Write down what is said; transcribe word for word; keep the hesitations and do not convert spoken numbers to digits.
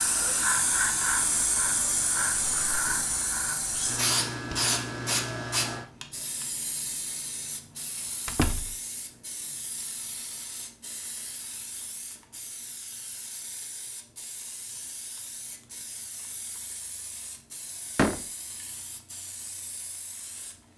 (no speech)